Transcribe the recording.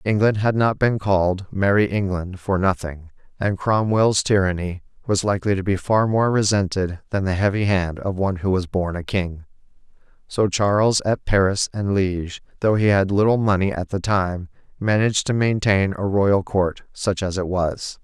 England had not been called Merry England for nothing, and Cromwell's tyranny was likely to be far more resented than the heavy hand of one who was born a king. So Charles at Paris and Liege, though he had little money at the time, managed to maintain a royal court such as it was.